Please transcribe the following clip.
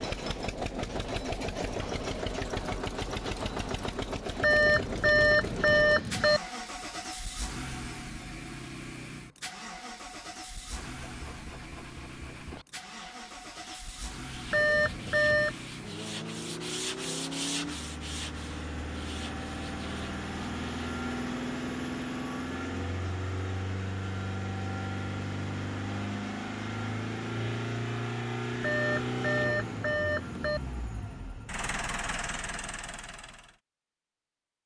(no speech)